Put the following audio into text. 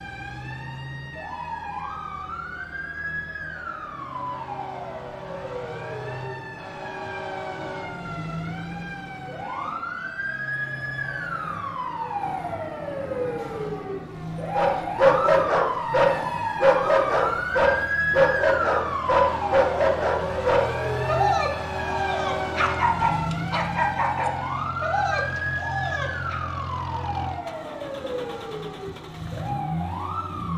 (no speech)